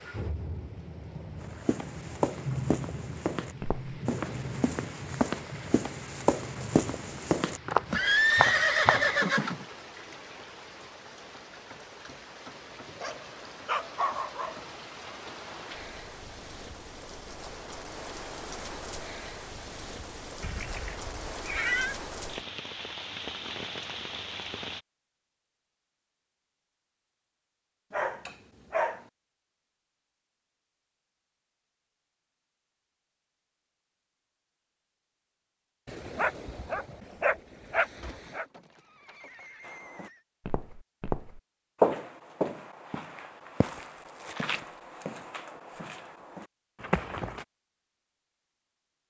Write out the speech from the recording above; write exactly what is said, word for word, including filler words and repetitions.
(no speech)